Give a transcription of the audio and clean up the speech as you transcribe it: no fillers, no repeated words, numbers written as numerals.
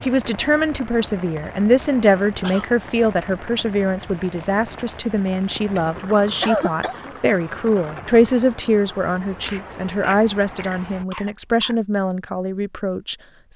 She was determined to persevere, and this endeavor to make her feel that her perseverance would be disastrous to the man she loved was, she thought, very cruel. Traces of tears were on her cheeks, and her eyes rested on him with an expression of melancholy reproach.